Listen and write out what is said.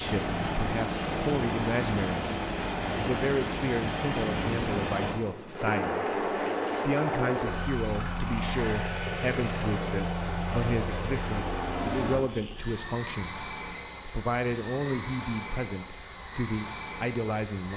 perhaps wholly imaginary, is a very clear and simple example of ideal society. The unconscious hero, to be sure, happens to exist, but his existence is irrelevant to his function, provided only he be present to the idealizing mind.